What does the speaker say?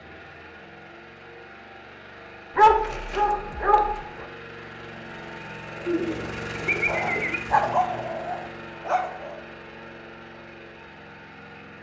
(no speech)